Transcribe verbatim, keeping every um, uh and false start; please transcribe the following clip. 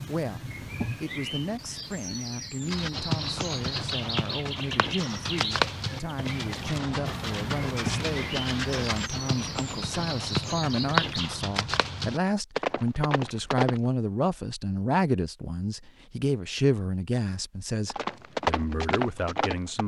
Well, it was the next spring after me and Tom Sawyer set our old nigger Jim free, the time he was chained up for a runaway slave down there on Tom's Uncle Silas's farm in Arkansas. At last, when Tom was describing one of the roughest and raggedest ones, he gave a shiver and a gasp and says, "A murder without getting some